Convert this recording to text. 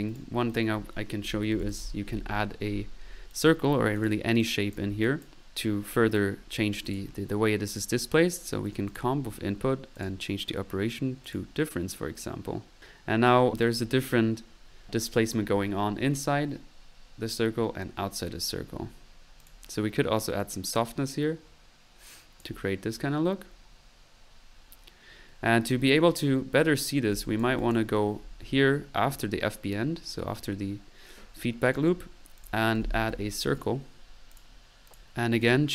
One thing I can show you is you can add a circle or really any shape in here to further change the way this is displayed. So we can comp with input and change the operation to difference, for example. And now there's a different displacement going on inside the circle and outside the circle. So we could also add some softness here to create this kind of look. And to be able to better see this, we might want to go here after the FB end, so after the feedback loop, and add a circle. And again,